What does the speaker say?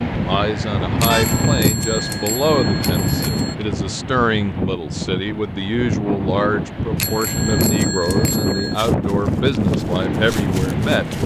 lies on a high plain just below the Tennessee. It is a stirring little city with the usual large proportion of Negroes and the outdoor business life everywhere met.